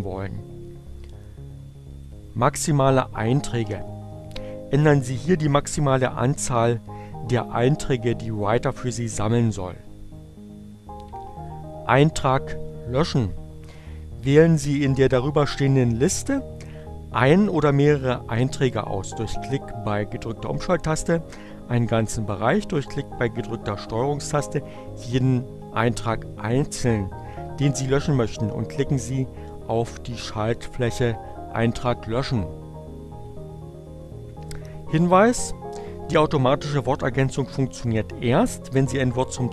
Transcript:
wollen. Maximale Einträge. Ändern Sie hier die maximale Anzahl der Einträge, die Writer für Sie sammeln soll. Eintrag löschen. Wählen Sie in der darüber stehenden Liste ein oder mehrere Einträge aus. Durch Klick bei gedrückter Umschalttaste einen ganzen Bereich, durch Klick bei gedrückter Steuerungstaste jeden Eintrag einzeln, den Sie löschen möchten, und klicken Sie auf die Schaltfläche Eintrag löschen. Hinweis: Die automatische Wortergänzung funktioniert erst, wenn Sie ein Wort zum